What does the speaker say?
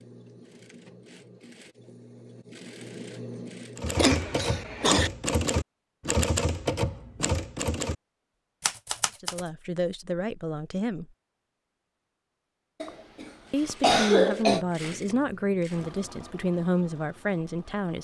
To the left or those to the right belong to him. The space between the heavenly bodies is not greater than the distance between the homes of our friends in town is